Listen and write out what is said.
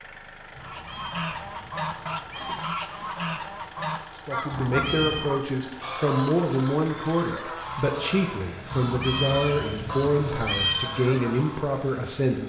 Expected to make their approaches from more than one quarter, but chiefly from the desire in foreign powers to gain an improper ascendant